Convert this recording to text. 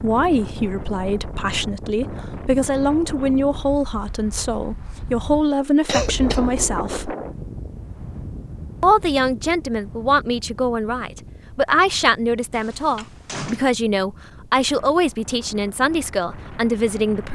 "Why?" he replied passionately. "Because I long to win your whole heart and soul, your whole love and affection for myself." "All the young gentlemen will want me to go and ride, but I shan't notice them at all, because, you know, I shall always be teaching in Sunday school and visiting the